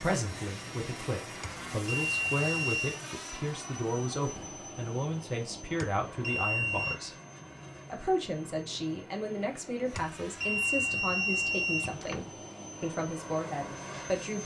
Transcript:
Presently, with a click, a little square wicket that pierced the door was opened, and a woman's face peered out through the iron bars. "Approach him," said she, "and when the next waiter passes, insist upon his taking something." And from his forehead, but drew